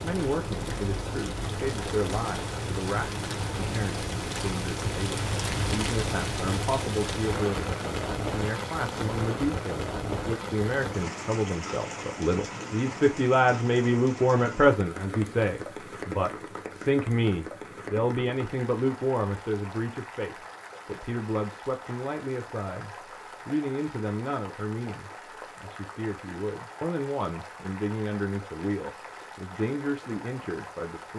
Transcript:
Many workmen, it is true, paid with their lives for the rats, inherent dangers of labor. These attacks are impossible to be avoided, and they are classed among the details with which the Americans trouble themselves but little. These 50 lads may be lukewarm at present, as you say, but, think me, they'll be anything but lukewarm if there's a breach of faith. But Peter Blood swept them lightly aside, reading into them none of her meaning, as she feared he would. More than one, in digging underneath the wheel, was dangerously injured by the